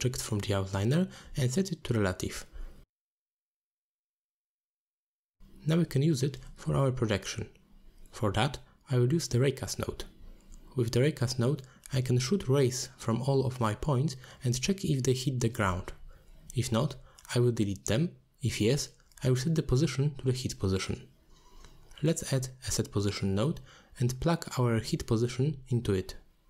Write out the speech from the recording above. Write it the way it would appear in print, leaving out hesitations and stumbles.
object from the outliner and set it to relative. Now we can use it for our projection. For that, I will use the raycast node. With the raycast node, I can shoot rays from all of my points and check if they hit the ground. If not, I will delete them. If yes, I will set the position to the hit position. Let's add a set position node and plug our hit position into it.